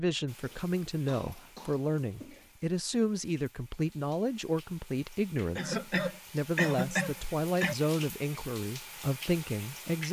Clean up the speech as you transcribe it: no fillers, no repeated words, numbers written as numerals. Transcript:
vision for coming to know, for learning. It assumes either complete knowledge or complete ignorance. Nevertheless, the twilight zone of inquiry, of thinking, exists.